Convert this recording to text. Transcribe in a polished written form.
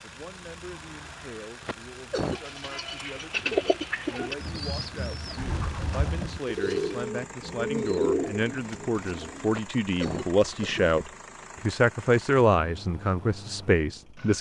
If one member of the Imp fails, you will push unmarked to the other two, and the lady walked out. 5 minutes later, he slammed back the sliding door and entered the quarters of 42D with a lusty shout. Who sacrificed their lives in the conquest of space, this